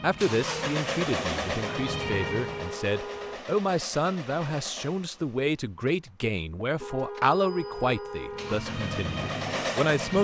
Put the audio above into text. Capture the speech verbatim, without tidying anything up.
After this he entreated me with increased favour, and said, O my son, thou hast shown us the way to great gain, wherefore Allah requite thee. Thus continued. When I smote